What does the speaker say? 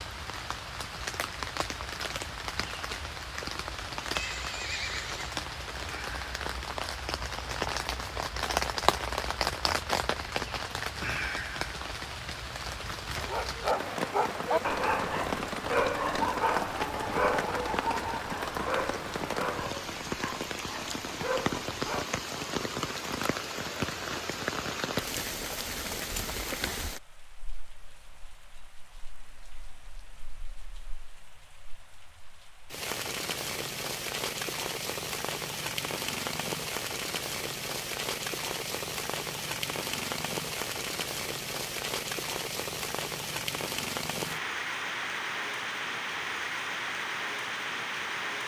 (no speech)